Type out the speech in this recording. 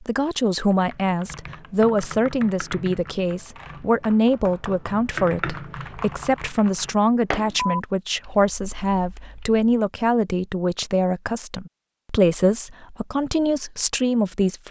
The gauchos whom I asked, though asserting this to be the case, were unable to account for it, except from the strong attachment which horses have to any locality to which they are accustomed. Places, a continuous stream of these